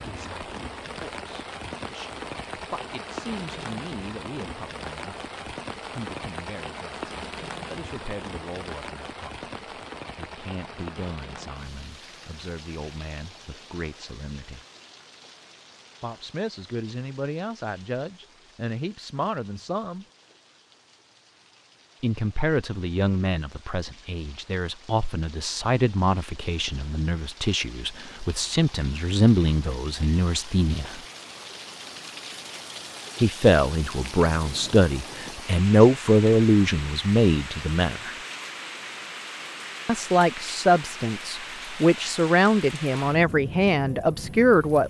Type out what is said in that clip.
is a important issue. But it seems to me that we have propaganda can become very great. Let us repair to the Royal Orphan. It can't be done, Simon, observed the old man with great solemnity. Pop Smith's as good as anybody else, I judge, and a heap smarter than some. In comparatively young men of the present age, there is often a decided modification of the nervous tissues, with symptoms resembling those in neurasthenia. He fell into a brown study, and no further allusion was made to the matter. A like substance, which surrounded him on every hand, obscured what